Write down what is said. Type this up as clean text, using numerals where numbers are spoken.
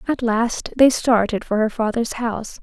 At last they started for her father's house,